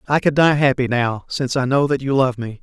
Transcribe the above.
I could die happy now, since I know that you love me.